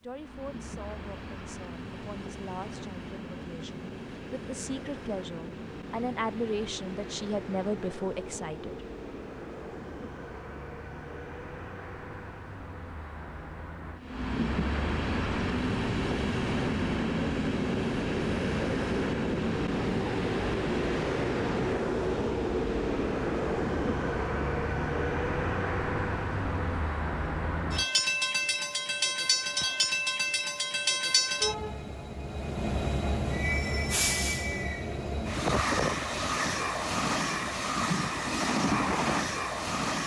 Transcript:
Doryford saw her concern upon this last triumphant occasion with a secret pleasure and an admiration that she had never before excited.